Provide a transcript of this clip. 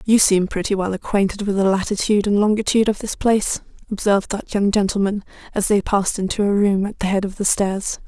"You seem pretty well acquainted with the latitude and longitude of this place," observed that young gentleman, as they passed into a room at the head of the stairs.